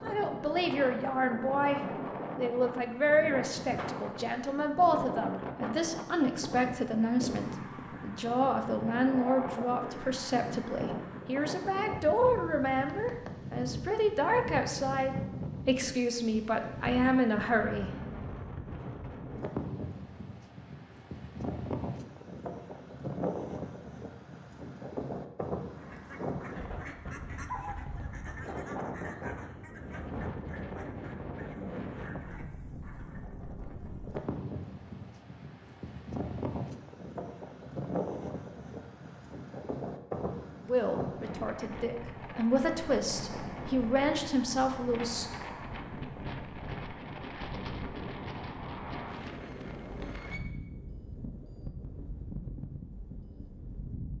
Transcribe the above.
I don't believe your yarn, boy. They look like very respectable gentlemen, both of them." At this unexpected announcement, the jaw of the landlord dropped perceptibly. "Here's a back door, remember? And it's pretty dark outside." "Excuse me, but I am in a hurry." "Will," retorted Dick, and with a twist, he wrenched himself loose.